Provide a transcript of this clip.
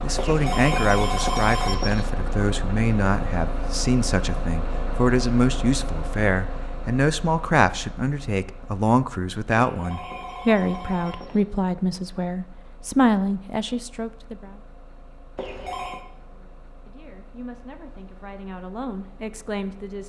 This floating anchor I will describe for the benefit of those who may not have seen such a thing, for it is a most useful affair, and no small craft should undertake a long cruise without one. Very proud, replied Mrs. Ware, smiling as she stroked the brow. Dear, you must never think of riding out alone, exclaimed the